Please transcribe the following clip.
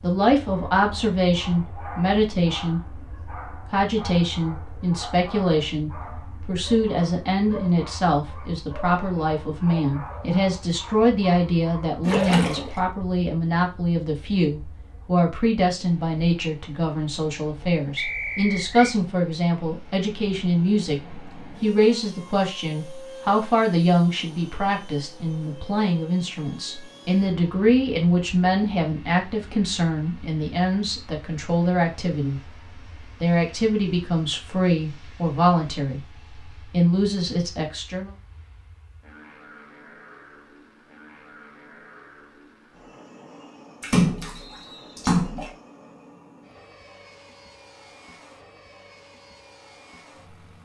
The life of observation, meditation, cogitation, and speculation, pursued as an end in itself, is the proper life of man. It has destroyed the idea that learning is properly a monopoly of the few, who are predestined by nature to govern social affairs. In discussing, for example, education in music, he raises the question how far the young should be practiced in the playing of instruments. In the degree in which men have an active concern in the ends that control their activity becomes free or voluntary and loses its external.